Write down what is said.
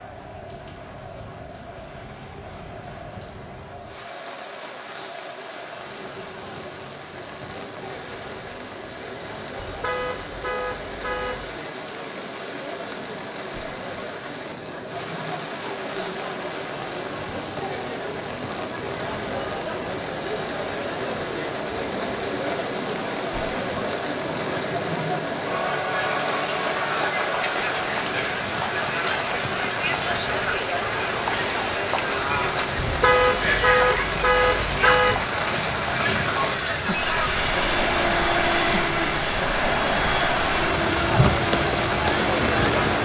(no speech)